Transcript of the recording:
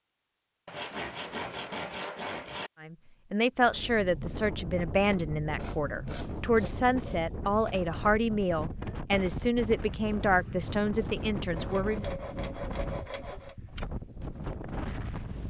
And they felt sure that the search had been abandoned in that quarter. Towards sunset, all ate a hearty meal, and as soon as it became dark, the stones at the entrance were removed.